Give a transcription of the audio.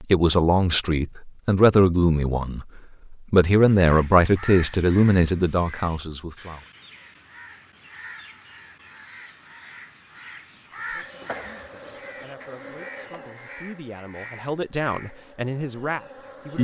It was a long street, and rather a gloomy one, but here and there a brighter taste had illuminated the dark houses with flowers. And after a great struggle, he threw the animal and held it down, and in his wrath,